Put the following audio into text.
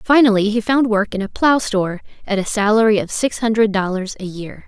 Finally, he found work in a plow store at a salary of $600 a year.